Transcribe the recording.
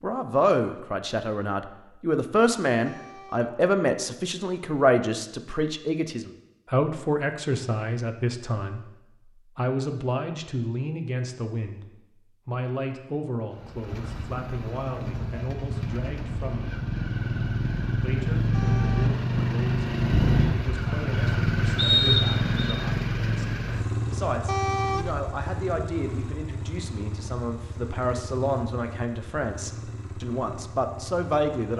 "Bravo!" cried Chateau Renard. "You are the first man I have ever met sufficiently courageous to preach egotism." Out for exercise at this time, I was obliged to lean against the wind, my light overall clothes flapping wildly and almost dragged from me. Later, when the wind rose, it was quite an effort to stagger back to the height. Besides, I had the idea that you could introduce me to some of the Paris salons when I came to France once, but so vaguely that